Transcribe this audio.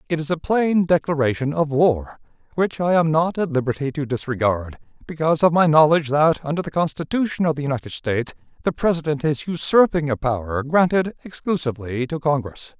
It is a plain declaration of war, which I am not at liberty to disregard, because of my knowledge that, under the Constitution of the United States, the President is usurping a power granted exclusively to Congress.